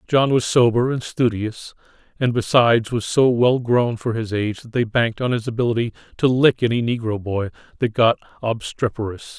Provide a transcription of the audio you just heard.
John was sober and studious, and besides was so well grown for his age that they banked on his ability to lick any Negro boy that got obstreperous.